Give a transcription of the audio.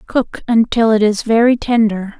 Cook until it is very tender.